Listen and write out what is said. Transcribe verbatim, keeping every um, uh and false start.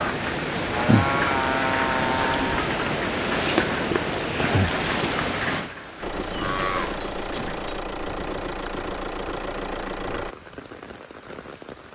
(no speech)